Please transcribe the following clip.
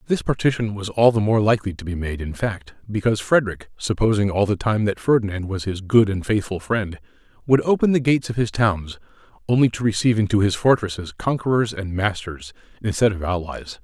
This partition was all the more likely to be made, in fact, because Frederick, supposing all the time that Ferdinand was his good and faithful friend, would open the gates of his towns, only to receive into his fortresses conquerors and masters instead of allies.